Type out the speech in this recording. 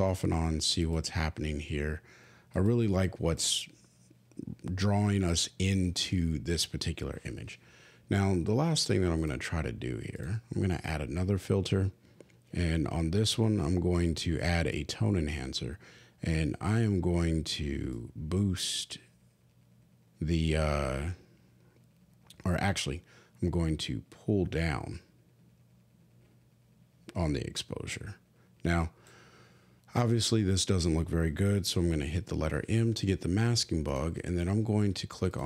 off and on, see what's happening here. I really like what's drawing us into this particular image. Now, the last thing that I'm going to try to do here, I'm going to add another filter. And on this one, I'm going to add a tone enhancer. And I am going to boost the, I'm going to pull down on the exposure. Now, obviously this doesn't look very good, so I'm going to hit the letter M to get the masking bug, and then I'm going to click on